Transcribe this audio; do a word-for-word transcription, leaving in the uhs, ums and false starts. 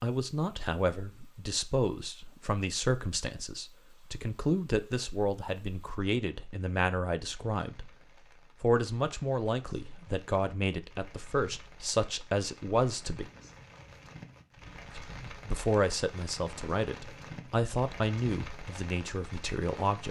I was not, however, disposed, from these circumstances, to conclude that this world had been created in the manner I described, for it is much more likely that God made it at the first such as it was to be. Before I set myself to write it, I thought I knew of the nature of material objects.